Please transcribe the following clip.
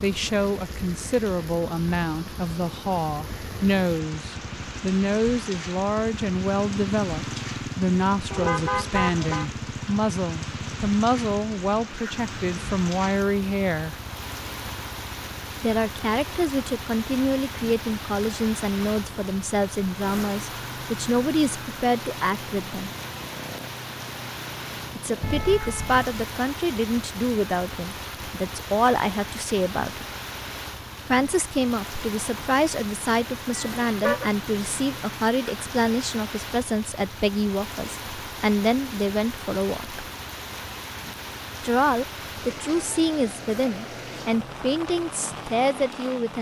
They show a considerable amount of the haw. Nose. The nose is large and well developed, the nostrils expanding. Muzzle. The muzzle well protected from wiry hair. There are characters which are continually creating collisions and nodes for themselves in dramas, which nobody is prepared to act with them. It's a pity this part of the country didn't do without him. That's all I have to say about it. Francis came up to be surprised at the sight of Mr. Brandon and to receive a hurried explanation of his presence at Peggy Walker's, and then they went for a walk. After all, the true seeing is within, and painting stares at you with an